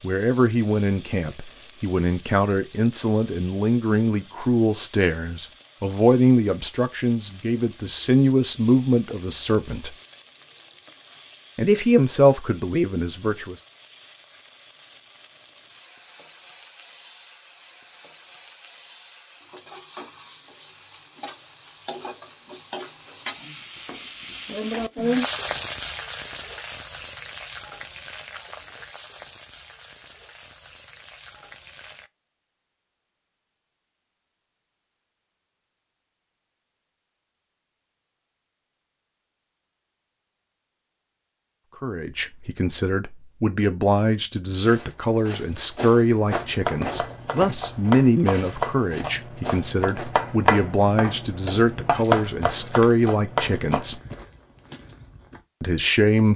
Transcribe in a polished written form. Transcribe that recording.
Wherever he went in camp, he would encounter insolent and lingeringly cruel stares. Avoiding the obstructions gave it the sinuous movement of a serpent. And if he himself could believe in his virtuous courage, he considered, would be obliged to desert the colors and scurry like chickens. Thus, many men of courage, he considered, would be obliged to desert the colors and scurry like chickens. His shame